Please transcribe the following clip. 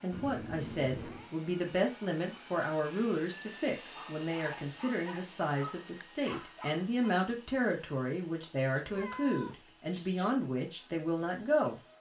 And what, I said, would be the best limit for our rulers to fix when they are considering the size of the state and the amount of territory which they are to include, and beyond which they will not go?